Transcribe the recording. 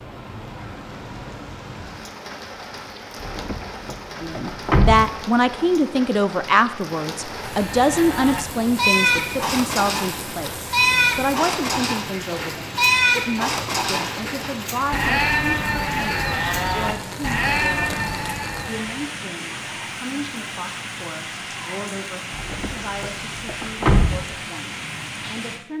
That, when I came to think it over afterwards, a dozen unexplained things would fit themselves into place. But I wasn't thinking things over then. It must have been as if a God had the immense wind coming from across the forest roared overhead as I was to see the force at once, and a